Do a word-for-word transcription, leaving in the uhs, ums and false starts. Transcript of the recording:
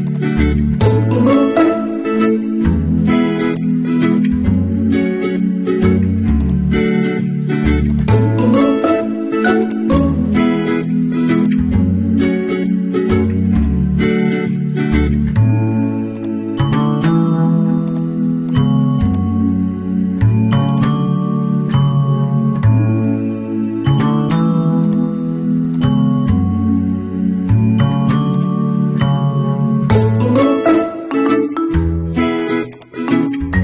(no speech)